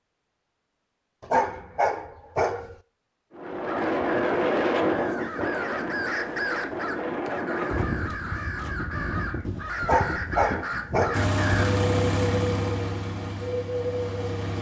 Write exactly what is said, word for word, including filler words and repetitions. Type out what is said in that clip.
(no speech)